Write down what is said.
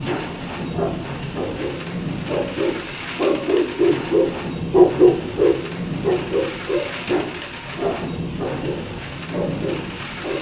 (no speech)